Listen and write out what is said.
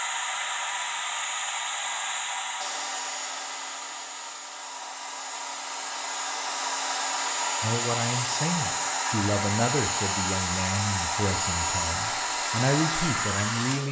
Know what I am saying. To love another, said the young man in a caressing tone, and I repeat that I'm really